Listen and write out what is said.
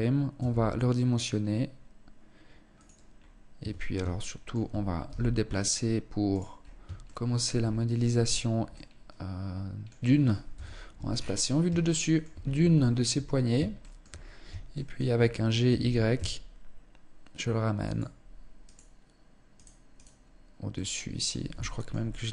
On va le redimensionner. Et puis alors surtout, on va le déplacer pour commencer la modélisation d'une. On va se placer en vue de dessus d'une de ces poignées. Et puis avec un GY, je le ramène au-dessus ici. Je crois que même que